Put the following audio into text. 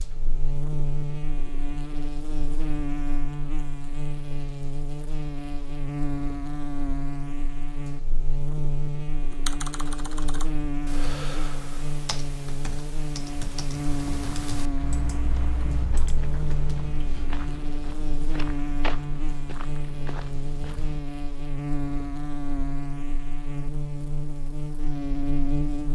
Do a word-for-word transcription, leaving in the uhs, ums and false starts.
(no speech)